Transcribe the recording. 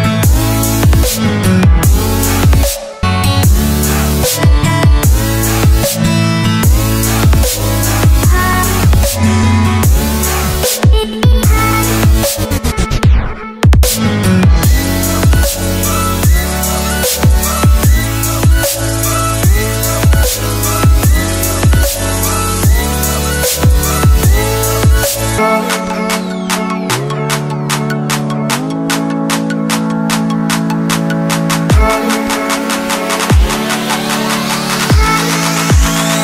(no speech)